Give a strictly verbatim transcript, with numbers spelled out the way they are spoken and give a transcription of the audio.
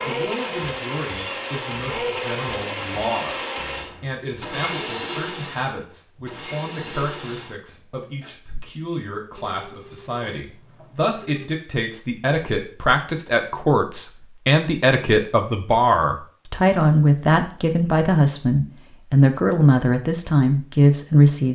The will of the majority is the most general law, and it establishes certain habits which form the characteristics of each peculiar class of society. Thus it dictates the etiquette practiced at courts and the etiquette of the bar. Tied on with that given by the husband, and the girdle mother at this time gives and receives